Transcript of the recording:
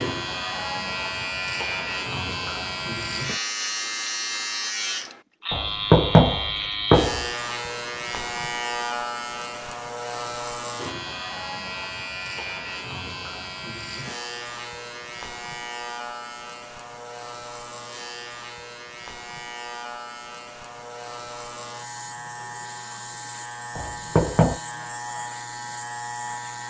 (no speech)